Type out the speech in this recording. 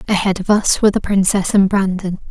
Ahead of us were the princess and Brandon.